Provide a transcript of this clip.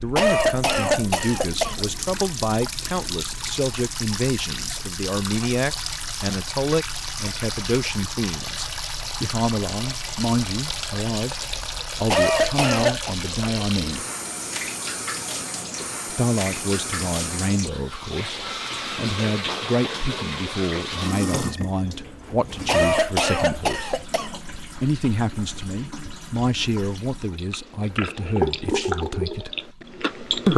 The reign of Constantine Dukas was troubled by countless Seljuk invasions of the Armeniac, Anatolic, and Cappadocian themes. The Hamelan, Manji, arrived, albeit Kamal on the day I mean. Starlight was to ride Rainbow, of course, and he had great picking before he made up his mind what to choose for a second horse. Anything happens to me, my share of what there is I give to her if she will take it.